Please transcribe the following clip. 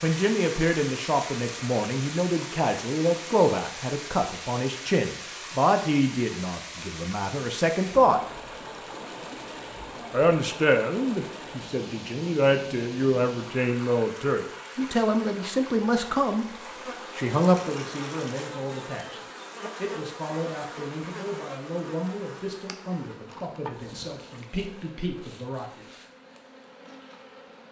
When Jimmy appeared in the shop the next morning, he noted casually that Grobak had a cut upon his chin, but he did not give the matter a second thought. "I understand," he said to Jimmy, "that you have retained military." "You tell him that he simply must come." She hung up the receiver and then called the taxi. It was followed after an interval by a low rumble of distant thunder that buffeted itself from peak to peak of the Rockies.